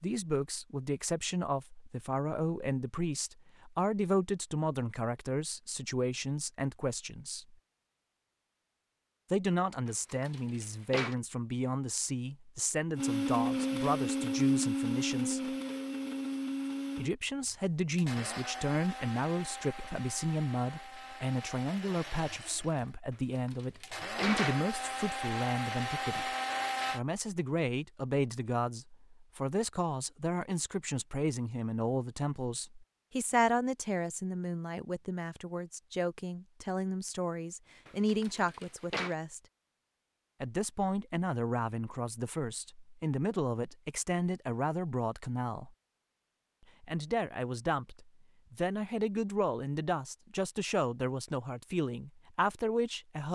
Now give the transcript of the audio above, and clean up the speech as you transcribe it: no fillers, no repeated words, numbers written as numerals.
These books, with the exception of The Pharaoh and the Priest, are devoted to modern characters, situations, and questions. They do not understand me, these vagrants from beyond the sea, descendants of dogs, brothers to Jews and Phoenicians. Egyptians had the genius which turned a narrow strip of Abyssinian mud and a triangular patch of swamp at the end of it into the most fruitful land of antiquity. Ramesses the Great obeyed the gods. For this cause there are inscriptions praising him in all the temples. He sat on the terrace in the moonlight with them afterwards, joking, telling them stories, and eating chocolates with the rest. At this point another ravine crossed the first. In the middle of it extended a rather broad canal. And there I was dumped. Then I had a good roll in the dust, just to show there was no hard feeling, after which a